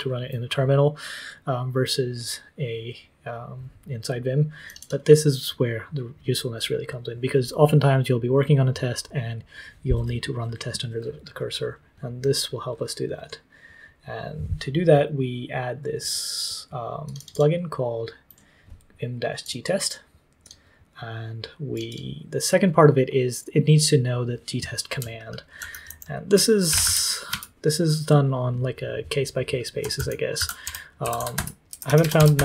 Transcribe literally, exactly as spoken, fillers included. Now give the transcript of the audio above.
to run it in a terminal um, versus a um, inside Vim. But this is where the usefulness really comes in, because oftentimes you'll be working on a test and you'll need to run the test under the, the cursor, and this will help us do that. And to do that, we add this um, plugin called vim-gtest. And we the second part of it is it needs to know the gtest command. And this is this is done on like a case by case basis, I guess. Um, I haven't found